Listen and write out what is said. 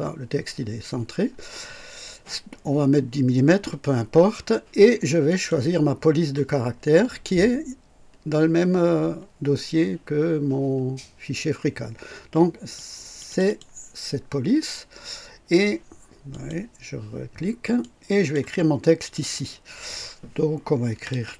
Le texte il est centré. On va mettre 10 mm, peu importe. Et je vais choisir ma police de caractère qui est dans le même dossier que mon fichier FreeCAD. Donc c'est cette police. Et je reclique et je vais écrire mon texte ici. Donc on va écrire